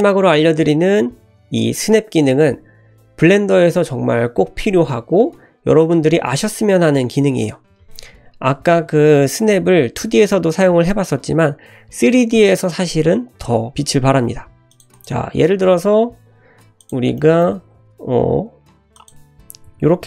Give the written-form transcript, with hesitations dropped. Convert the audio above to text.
마지막으로 알려드리는 이 스냅 기능은 블렌더에서 정말 꼭 필요하고 여러분들이 아셨으면 하는 기능이에요. 아까 그 스냅을 2D에서도 사용을 해봤었지만 3D에서 사실은 더 빛을 발합니다. 자, 예를 들어서 우리가 이렇게